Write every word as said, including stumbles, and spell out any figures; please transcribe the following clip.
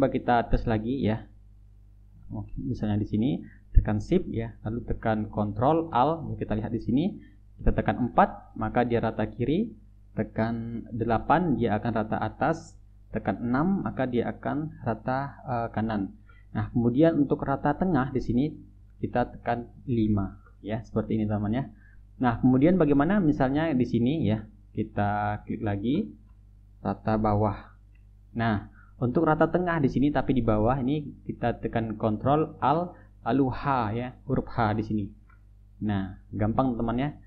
Coba kita tes lagi ya. Misalnya di sini tekan shift ya, lalu tekan control alt, kita lihat di sini kita tekan empat maka dia rata kiri, tekan delapan dia akan rata atas, tekan enam maka dia akan rata uh, kanan. Nah, kemudian untuk rata tengah di sini kita tekan lima ya, seperti ini teman ya. Nah, kemudian bagaimana misalnya di sini ya, kita klik lagi rata bawah. Nah, untuk rata tengah di sini tapi di bawah ini kita tekan control alt lalu H ya, huruf H di sini. Nah, gampang teman ya.